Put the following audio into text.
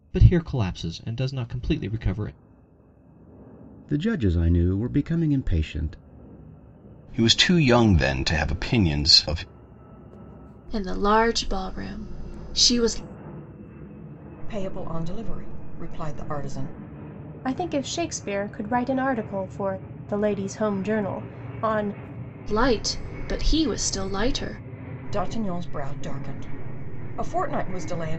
but here collapses and does not completely recover it. The judges, I knew, were becoming impatient. He was too young then to have opinions of... In the large ballroom, she was... Payable on delivery, replied the artisan. I think if Shakespeare could write an article for the Ladies' Home Journal on... Light, but he was still lighter. D'Artagnan's brow darkened. A fortnight was delayed.